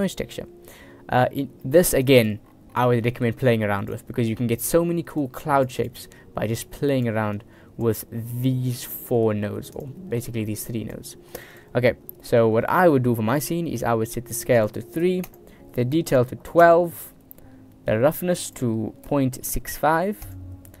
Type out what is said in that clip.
noise texture. This again I would recommend playing around with, because you can get so many cool cloud shapes by just playing around with these 4 nodes, or basically these 3 nodes. Okay, so what I would do for my scene is I would set the scale to 3, the detail to 12, the roughness to 0.65,